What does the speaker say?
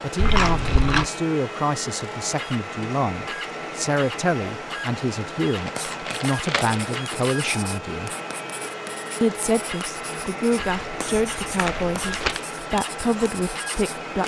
But even after the ministerial crisis of the 2nd of July, Tsereteli and his adherents did not abandon the coalition idea. He had said this. The Guruga showed the cowboy his back covered with thick black